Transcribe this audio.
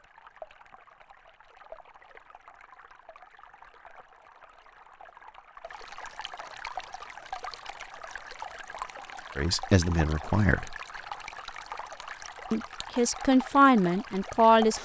as the men required. His confinement and called his